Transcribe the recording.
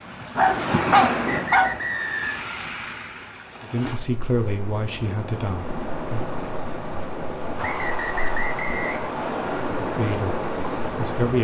Begin to see clearly why she had to die. The Creator has every